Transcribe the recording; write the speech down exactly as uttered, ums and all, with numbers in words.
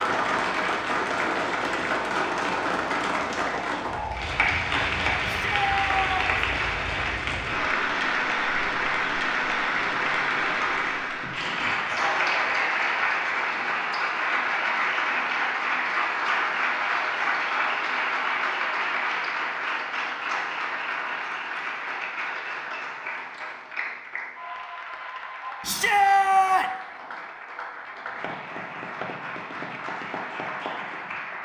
Stand!